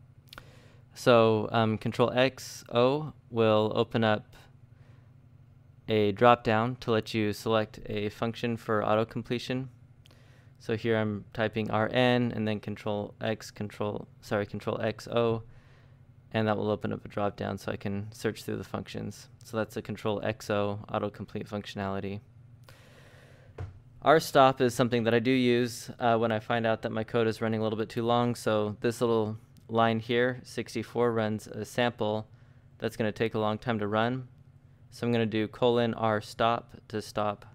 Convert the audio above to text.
So Control X, O will open up a drop down to let you select a function for auto completion. So here I'm typing RN and then Control X, Control X, O, and that will open up a drop down so I can search through the functions. So that's a Control XO autocomplete functionality. rstop is something that I do use when I find out that my code is running a little bit too long. So this little line here, 64, runs a sample that's going to take a long time to run. So I'm going to do :rstop to stop